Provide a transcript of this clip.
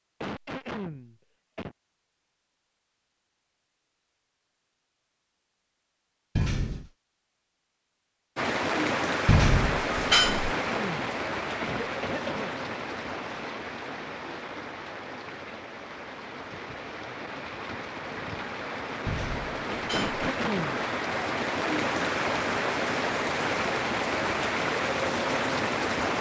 (no speech)